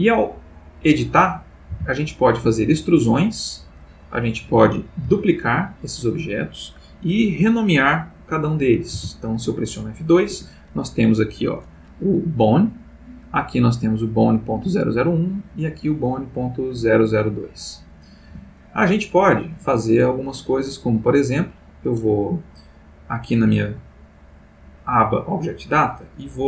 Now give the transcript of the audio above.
E ao editar, a gente pode fazer extrusões, a gente pode duplicar esses objetos e renomear cada um deles. Então, se eu pressiono F2, nós temos aqui o bone, aqui nós temos o bone.001 e aqui o bone.002. A gente pode fazer algumas coisas, como por exemplo, eu vou aqui na minha aba Object Data e vou